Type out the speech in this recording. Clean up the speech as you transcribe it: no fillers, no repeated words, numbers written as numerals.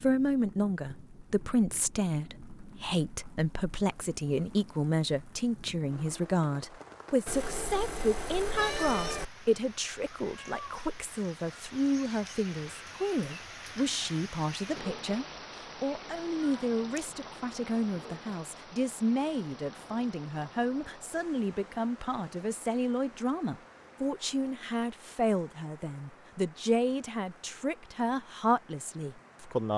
For a moment longer, the prince stared, hate and perplexity in equal measure tincturing his regard. With success within her grasp, it had trickled like quicksilver through her fingers. Really, was she part of the picture? Or only the aristocratic owner of the house, dismayed at finding her home suddenly become part of a celluloid drama? Fortune had failed her then. The jade had tricked her heartlessly.